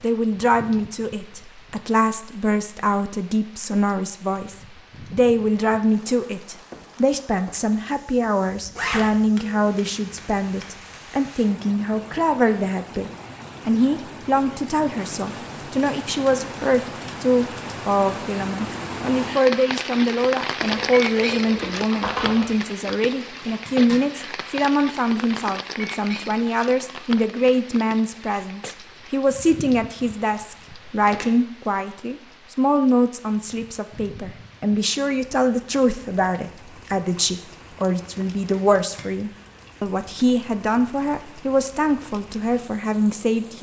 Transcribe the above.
They will drive me to it, at last burst out a deep sonorous voice. They will drive me to it. They spent some happy hours planning how they should spend it, and thinking how clever they had been. And he longed to tell her so, to know if she was hurt too. Oh, Philemon, only 4 days from the Laura and a whole regiment of women acquaintances already. In a few minutes, Philemon found himself with some 20 others in the great man's presence. He was sitting at his desk, writing, quietly, small notes on slips of paper. And be sure you tell the truth about it, added she, or it will be the worse for you. What he had done for her, he was thankful to her for having saved